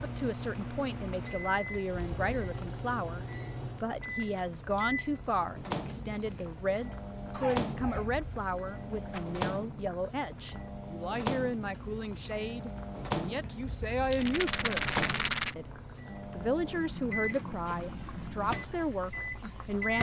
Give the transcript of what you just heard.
Up to a certain point, it makes a livelier and brighter looking flower, but he has gone too far and extended the red so it has become a red flower with a narrow yellow edge. You lie here in my cooling shade, and yet you say I am useless. The villagers who heard the cry dropped their work and ran